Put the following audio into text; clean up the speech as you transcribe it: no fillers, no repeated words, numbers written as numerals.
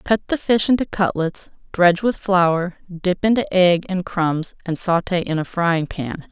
Cut the fish into cutlets, dredge with flour, dip into egg and crumbs, and sauté in a frying pan.